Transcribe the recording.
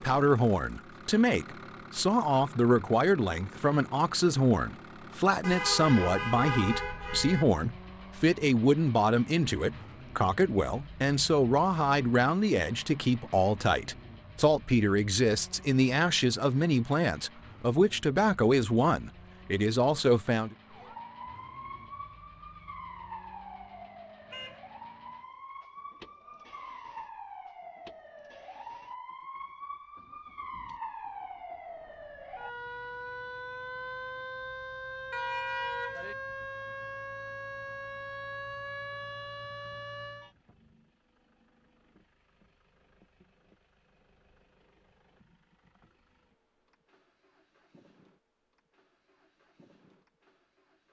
Powder horn. To make, saw off the required length from an ox's horn. Flatten it somewhat by heat, see horn, fit a wooden bottom into it, caulk it well, and sew rawhide round the edge to keep all tight. Saltpeter exists in the ashes of many plants, of which tobacco is one. It is also found